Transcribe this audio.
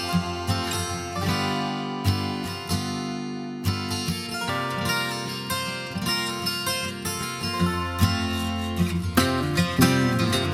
(no speech)